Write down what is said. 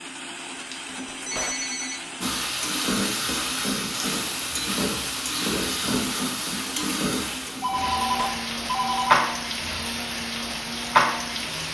(no speech)